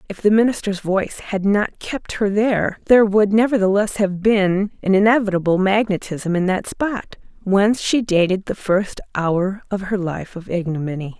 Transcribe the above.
If the minister's voice had not kept her there would nevertheless have been an inevitable magnetism in that spot. Once she dated the first hour of her life of ignominy.